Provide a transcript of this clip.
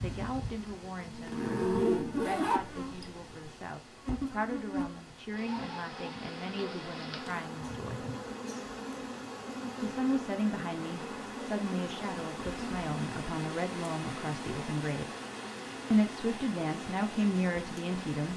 They galloped into Warrenton, red hot as usual for the South, crowded around them, cheering and laughing, and many of the women crying with joy. The sun was setting behind me. Suddenly a shadow eclipsed my own upon the red loam across the open grave. In its swift advance now came nearer to the Antietam,